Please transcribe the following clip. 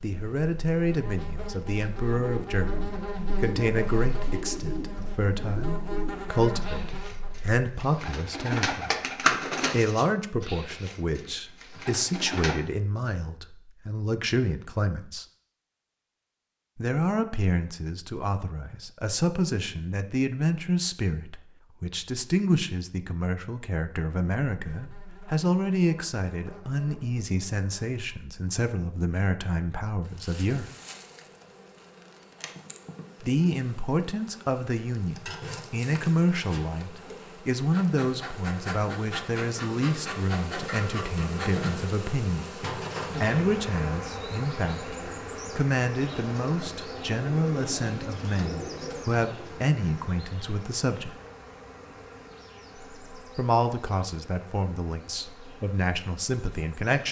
The hereditary dominions of the Emperor of Germany contain a great extent of fertile, cultivated, and populous territory, a large proportion of which is situated in mild and luxuriant climates. There are appearances to authorize a supposition that the adventurous spirit which distinguishes the commercial character of America has already excited uneasy sensations in several of the maritime powers of Europe. The importance of the Union in a commercial light is one of those points about which there is least room to entertain a difference of opinion, and which has, in fact, commanded the most general assent of men who have any acquaintance with the subject. From all the causes that form the links of national sympathy and connection,